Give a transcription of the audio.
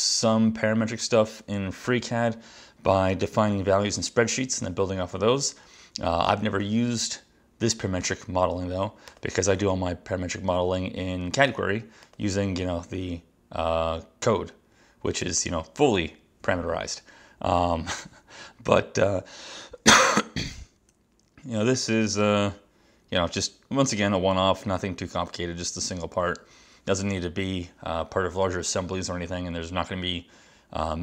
some parametric stuff in FreeCAD by defining values in spreadsheets and then building off of those. I've never used this parametric modeling though, because I do all my parametric modeling in CAD Query using, the code, which is, fully parameterized. This is, just once again, a one-off, nothing too complicated, just a single part. Doesn't need to be part of larger assemblies or anything, and there's not going to be